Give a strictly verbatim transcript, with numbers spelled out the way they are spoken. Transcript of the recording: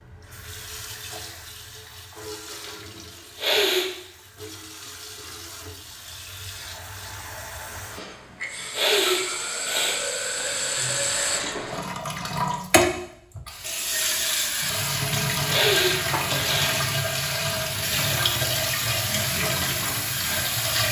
(no speech)